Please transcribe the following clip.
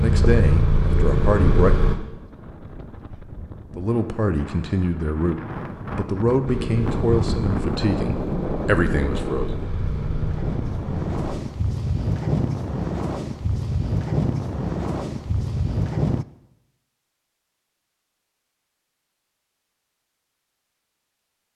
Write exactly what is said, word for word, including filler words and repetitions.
Next day, after a hearty breakfast, the little party continued their route, but the road became toilsome and fatiguing. Everything was frozen.